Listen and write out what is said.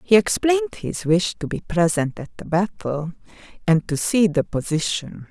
He explained his wish to be present at the battle and to see the position.